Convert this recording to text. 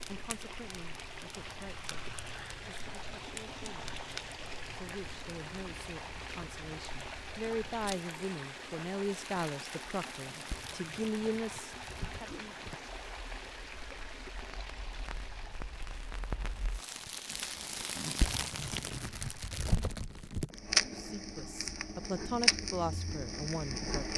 and consequently with the character is perpetual feeling, for which there is no sort of consolation. Very thighs of women, Cornelius Gallus the proctor, to Gillianus Cephalus, a Platonic philosopher and one of